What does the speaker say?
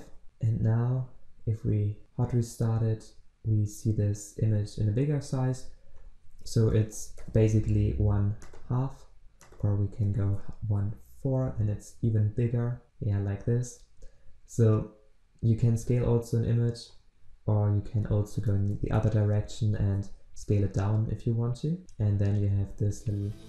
And now if we hot restart it, we see this image in a bigger size. So it's basically 1/2, or we can go 1/4 and it's even bigger, yeah, like this. So you can scale also an image, or you can also go in the other direction and scale it down if you want to. And then you have this little